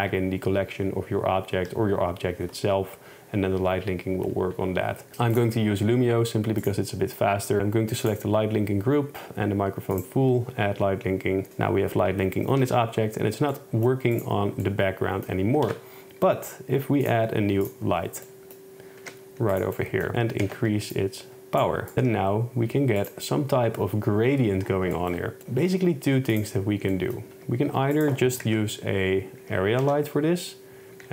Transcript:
tag in the collection of your object or your object itself, and then the light linking will work on that. I'm going to use Lumio simply because it's a bit faster. I'm going to select the light linking group and the microphone full, add light linking. Now we have light linking on this object and it's not working on the background anymore. But if we add a new light right over here and increase its power, then now we can get some type of gradient going on here. Basically two things that we can do. We can either just use an area light for this,